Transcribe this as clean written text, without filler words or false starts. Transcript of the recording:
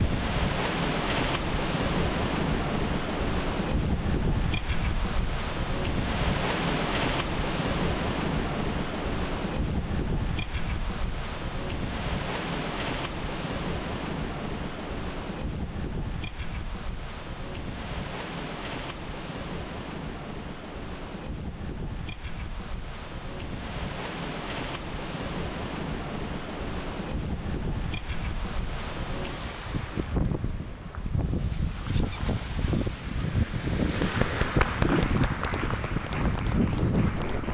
(no speech)